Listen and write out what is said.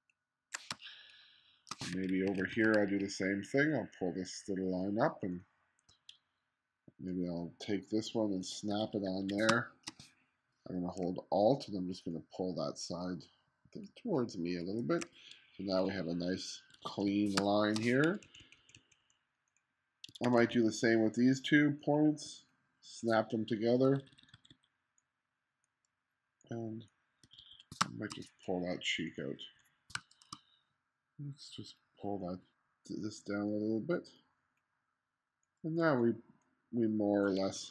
Maybe over here I'll do the same thing. I'll pull this little line up, and maybe I'll take this one and snap it on there. I'm going to hold Alt, and I'm just going to pull that side towards me a little bit. So now we have a nice clean line here. I might do the same with these 2 points, snap them together, and I might just pull that cheek out. Let's just pull this down a little bit. And now we more or less